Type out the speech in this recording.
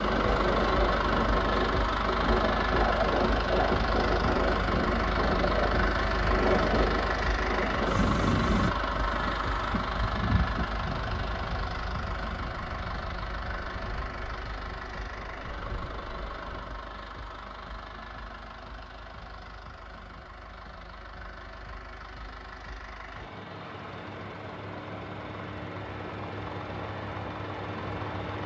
(no speech)